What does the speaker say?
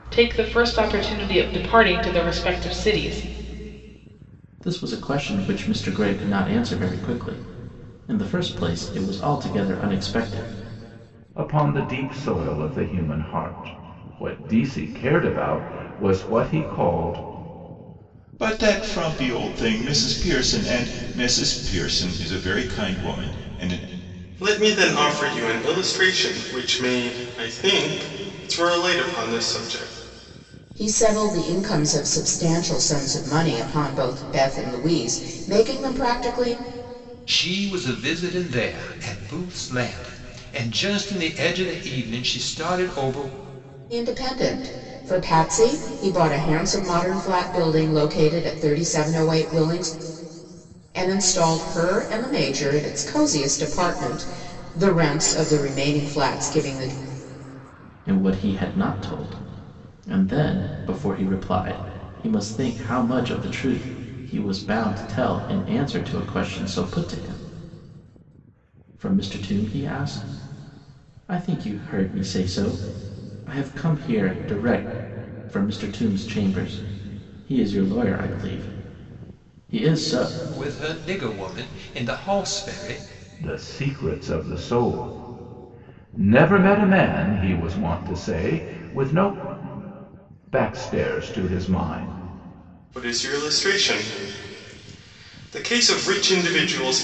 take the first opportunity of departing to their respective cities? This was a question which Mr. Grey could not answer very quickly. In the first place, it was altogether unexpected. Upon the deep soil of the human heart, what Deasy cared about was what he called "But that frumpy old thing, Mrs. Pearson, and Mrs. Pearson is a very kind woman, and an..." Let me then offer you an illustration which may, I think, throw a light upon this subject. He settled the incomes of substantial sums of money upon both Beth and Louise, making them practically... She was a-visitin' there at Booth's Landing, and just in the edge of the evening she started over... independent. For Patsy, he bought a handsome modern flat building located at 3708 Willings and installed her and the Major in its coziest apartment, the rents of the remaining flats giving the... And what he had not told. And then, before he replied, he must think how much of the truth he was bound to tell in answer to a question so put to him. "From Mr. Tombe?" he asked. "I think you heard me say so. I have come here direct from Mr. Tombe's chambers. He is your lawyer, I believe." "He is so." "With her nigger woman in the horse ferry." The secrets of the soul. Never met a man, he was wont to say, with no backstairs to his mind. What is your illustration? The case of rich individuals